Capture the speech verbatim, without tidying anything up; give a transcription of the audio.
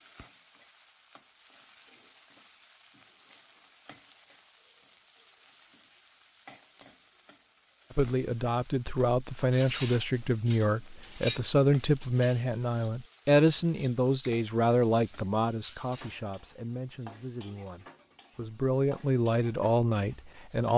Rapidly adopted throughout the financial district of New York at the southern tip of Manhattan Island. Edison, in those days rather liked the modest coffee shops and mentions visiting one, was brilliantly lighted all night and all